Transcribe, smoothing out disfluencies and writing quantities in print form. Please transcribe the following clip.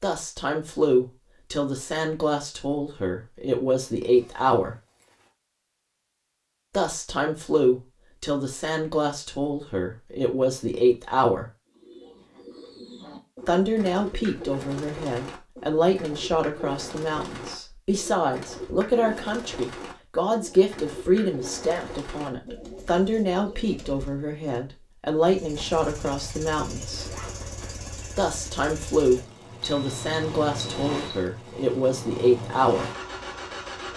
Thus time flew, till the sand-glass told her it was the 8th hour. Thus time flew, till the sand-glass told her it was the 8th hour. Thunder now peeked over their head, and lightning shot across the mountains. Besides, look at our country. God's gift of freedom is stamped upon it. Thunder now peeked over her head, and lightning shot across the mountains. Thus time flew, till the sand-glass told her it was the 8th hour.